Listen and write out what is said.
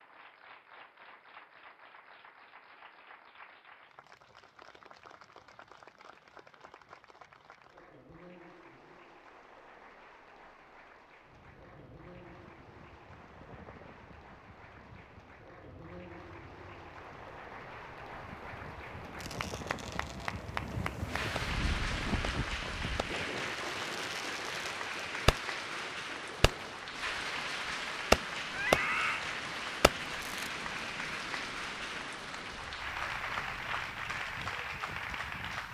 (no speech)